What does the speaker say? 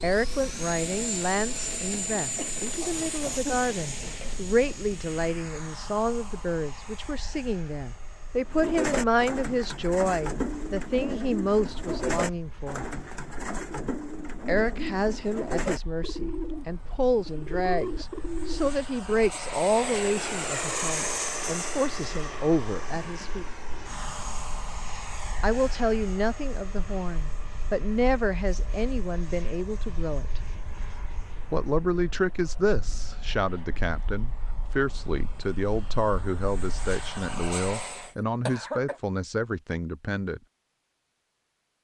Eric went riding, lanced and vest, into the middle of the garden, greatly delighting in the song of the birds which were singing there. They put him in mind of his joy, the thing he most was longing for. Eric has him at his mercy, and pulls and drags, so that he breaks all the lacing of his helmet, and forces him over at his feet. I will tell you nothing of the horn, but never has anyone been able to grow it. "What lubberly trick is this?" shouted the captain, fiercely, to the old tar who held his station at the wheel, and on whose faithfulness everything depended.